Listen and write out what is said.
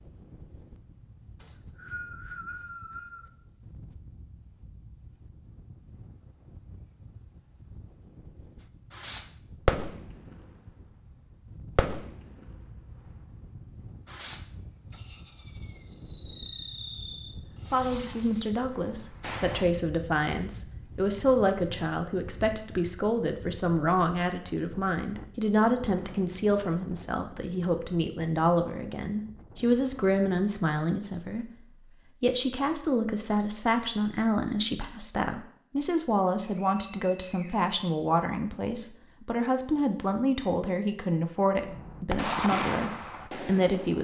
Father, this is Mr. Douglas, said Trace of defiance. It was so like a child who expected to be scolded for some wrong attitude of mind. He did not attempt to conceal from himself that he hoped to meet Lynde Oliver again. She was as grim and unsmiling as ever, yet she cast a look of satisfaction on Alan as she passed out. Mrs. Wallace had wanted to go to some fashionable watering place, but her husband had bluntly told her he couldn't afford it, been a smuggler, and that if he was